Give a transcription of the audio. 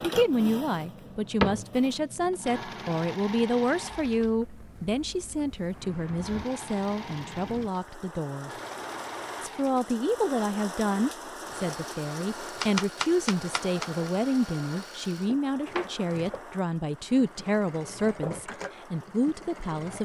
Begin when you like, but you must finish at sunset, or it will be the worse for you." Then she sent her to her miserable cell and treble-locked the door. "It's for all the evil that I have done," said the fairy, and refusing to stay for the wedding dinner, she remounted her chariot, drawn by 2 terrible serpents, and flew to the palace of